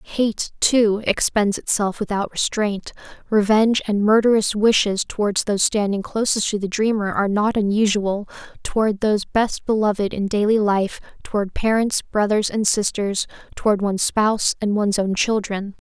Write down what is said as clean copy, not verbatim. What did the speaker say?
Hate, too, expends itself without restraint. Revenge and murderous wishes towards those standing closest to the dreamer are not unusual, toward those best beloved in daily life, toward parents, brothers, and sisters, toward one's spouse and one's own children.